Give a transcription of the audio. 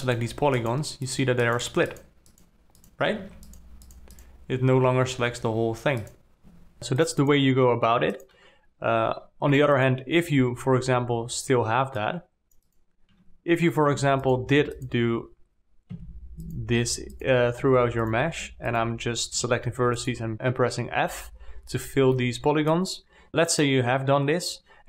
select these polygons, you see that they are split, right? It no longer selects the whole thing. So that's the way you go about it. On the other hand, if you, for example, still have that, if you, for example, did do this throughout your mesh, and I'm just selecting vertices and pressing F to fill these polygons. Let's say you have done this,